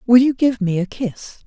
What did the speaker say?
Will you give me a kiss?